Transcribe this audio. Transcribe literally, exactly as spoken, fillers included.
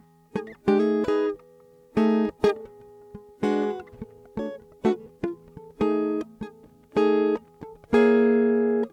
(no speech)